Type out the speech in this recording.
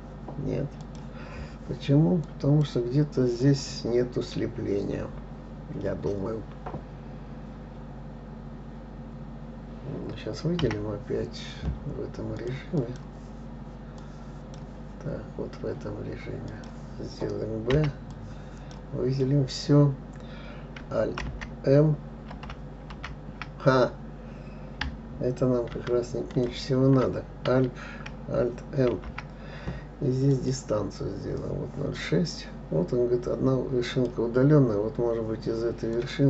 Нет. Почему? Потому что где-то здесь нету слепления, я думаю. Сейчас выделим опять в этом режиме. Так, вот в этом режиме. Сделаем B. Выделим все. Alt-M. Это нам как раз меньше всего надо. Alt-M. И здесь дистанцию сделаем. Вот 0,6. Вот он говорит, одна вершинка удаленная. Вот может быть из этой вершины